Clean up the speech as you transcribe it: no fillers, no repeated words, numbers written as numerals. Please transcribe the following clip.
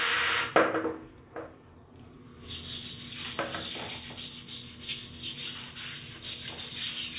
(no speech)